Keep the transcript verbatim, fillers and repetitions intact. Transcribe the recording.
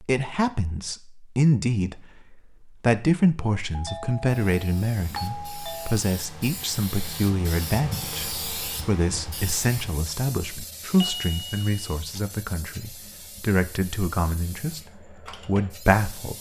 It happens, indeed, that different portions of Confederated America possess each some peculiar advantage for this essential establishment. True strength and resources of the country, directed to a common interest, would baffle